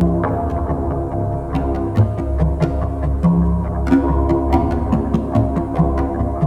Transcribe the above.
(no speech)